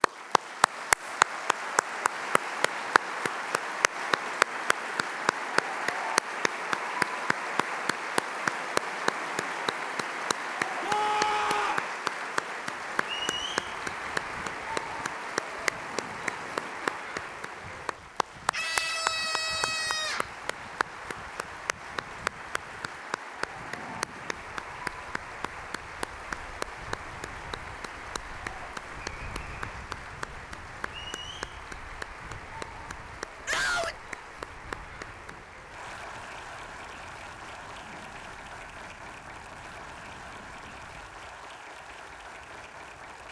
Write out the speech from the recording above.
(no speech)